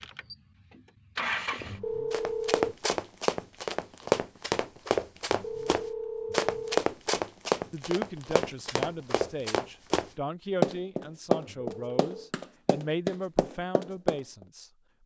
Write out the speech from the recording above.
The Duke and Duchess mounted the stage. Don Quixote and Sancho rose and made them a profound obeisance.